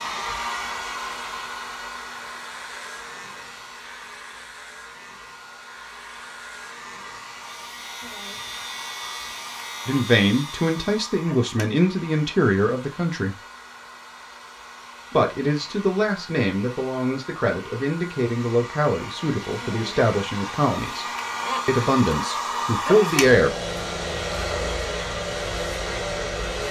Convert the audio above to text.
In vain to entice the Englishmen into the interior of the country. But it is to the last name that belongs the credit of indicating the locality suitable for the establishing of colonies. Great abundance, who filled the air